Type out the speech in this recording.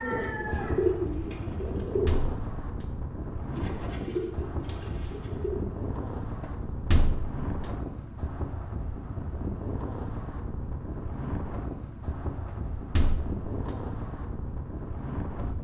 (no speech)